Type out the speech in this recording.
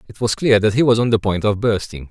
It was clear that he was on the point of bursting.